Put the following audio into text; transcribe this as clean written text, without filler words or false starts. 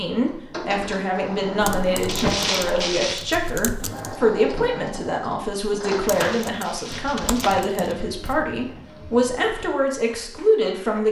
after having been nominated Chancellor of the Exchequer for the appointment to that office was declared in the House of Commons by the head of his party, was afterwards excluded from the